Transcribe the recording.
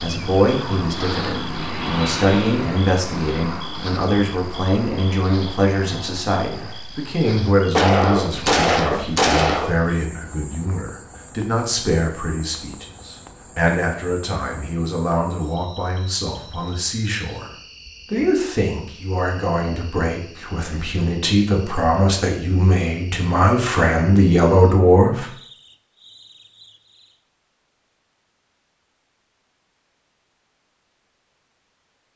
As a boy, he was diffident and was studying and investigating when others were playing and enjoying the pleasures of society. The king, who had his own business for the king, keeping the fairy in a good humor, did not spare pretty speeches, and after a time he was allowed to walk by himself upon the seashore. "Do you think you are going to break with impunity the promise that you made to my friend the Yellow Dwarf?"